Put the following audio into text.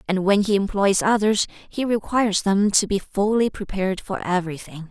And when he employs others, he requires them to be fully prepared for everything.